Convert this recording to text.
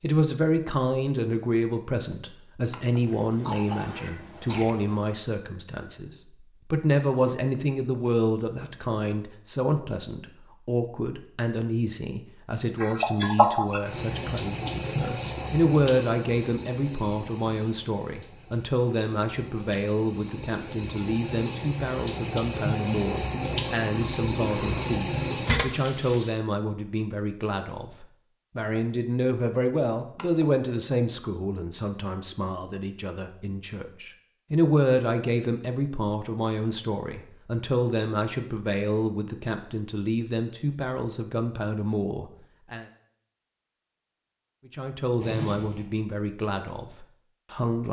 It was a very kind and agreeable present, as any one may imagine, to one in my circumstances; but never was anything in the world of that kind so unpleasant, awkward, and uneasy, as it was to me to wear such clothes at first. In a word, I gave them every part of my own story, and told them I should prevail with the captain to leave them 2 barrels of gunpowder more, and some garden seed, which I told them I would have been very glad of. Marian didn't know her very well, though they went to the same school, and sometimes smiled at each other in church. In a word, I gave them every part of my own story, and told them I should prevail with the captain to leave them 2 barrels of gunpowder more, and which I told them I would have been very glad of. Hung